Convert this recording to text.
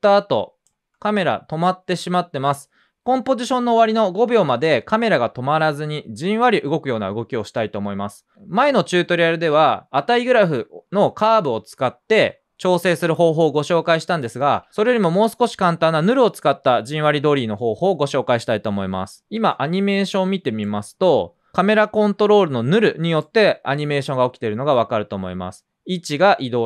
った後、カメラ止まってしまってます。コンポジションの終わりの5秒までカメラが止まらずにじんわり動くような動きをしたいと思います。前のチュートリアルでは値グラフのカーブを使って調整する方法をご紹介したんですが、それよりももう少し簡単なヌルを使ったじんわりドリーの方法をご紹介したいと思います。今アニメーションを見てみますと、カメラコントロールのヌルによってアニメーションが起きているのがわかると思います。位置が移動